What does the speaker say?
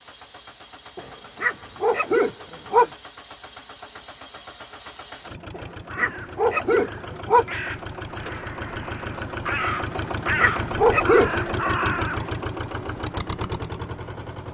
(no speech)